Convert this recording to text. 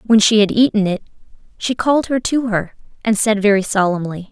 When she had eaten it, she called her to her and said very solemnly,